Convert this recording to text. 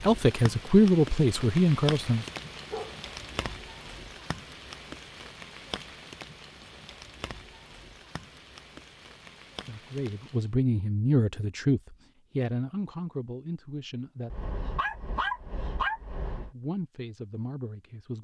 Elphick has a queer little place where he and Carlson... was bringing him nearer to the truth. He had an unconquerable intuition that one phase of the Marbury case was